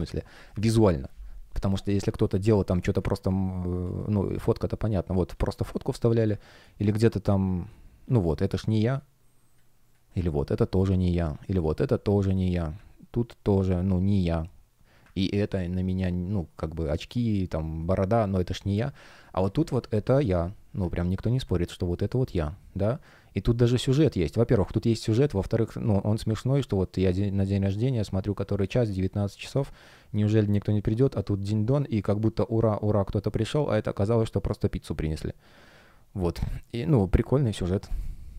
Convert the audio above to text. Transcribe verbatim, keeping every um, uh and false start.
В смысле, визуально. Потому что если кто-то делал там что-то просто, ну, фотка-то понятно, вот просто фотку вставляли, или где-то там, ну вот, это ж не я, или вот, это тоже не я, или вот, это тоже не я, тут тоже, ну, не я, и это на меня, ну, как бы очки, там, борода, но это ж не я, а вот тут вот это я, ну, прям никто не спорит, что вот это вот я, да, и тут даже сюжет есть, во-первых, тут есть сюжет, во-вторых, ну, он смешной, что вот я на день рождения смотрю, который час, девятнадцать часов, неужели никто не придет, а тут динь-дон, и как будто ура, ура, кто-то пришел, а это оказалось, что просто пиццу принесли. Вот, и, ну, прикольный сюжет.